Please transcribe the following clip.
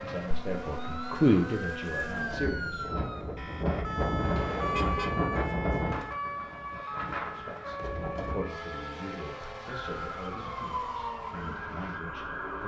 so much therefore conclude that you are not serious. Response. Of course, the usual disservice language